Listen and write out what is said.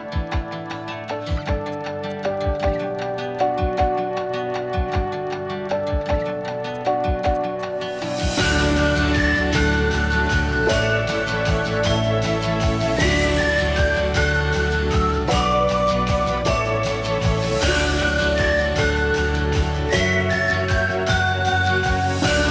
(no speech)